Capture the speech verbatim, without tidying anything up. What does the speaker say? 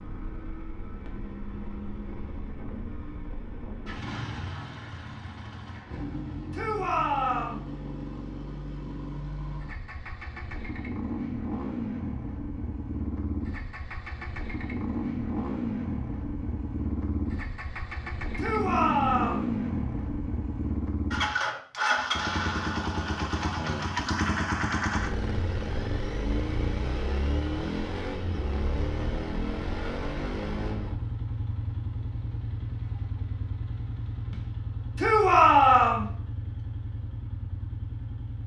Two